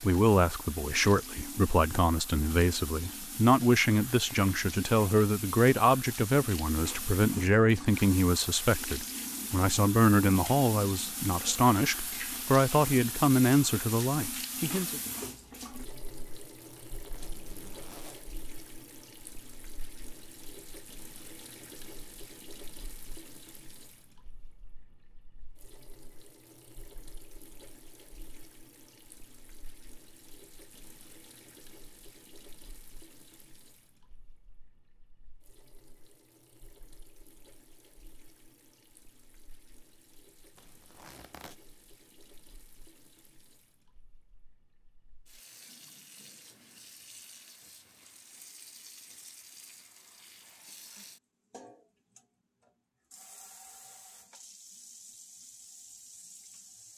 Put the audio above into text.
"We will ask the boy shortly," replied Coniston evasively, not wishing at this juncture to tell her that the great object of everyone was to prevent Jerry thinking he was suspected. "When I saw Bernard in the hall, I was not astonished, for I thought he had come in answer to the light. He hinted..."